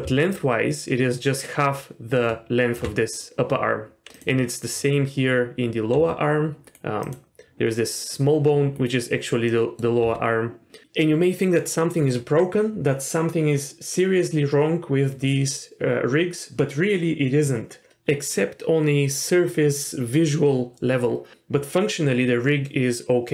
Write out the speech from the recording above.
But lengthwise, it is just half the length of this upper arm. And it's the same here in the lower arm. There's this small bone, which is actually the lower arm. And you may think that something is broken, that something is seriously wrong with these rigs, but really it isn't, except on a surface visual level. But functionally, the rig is okay.